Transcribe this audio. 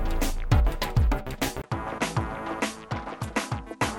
(no speech)